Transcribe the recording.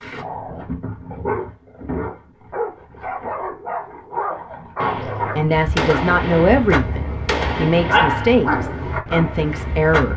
And as he does not know everything, he makes mistakes and thinks error.